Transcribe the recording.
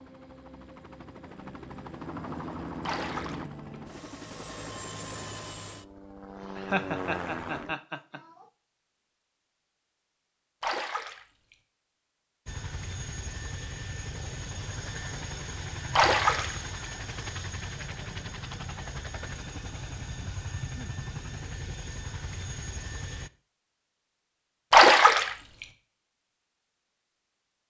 (no speech)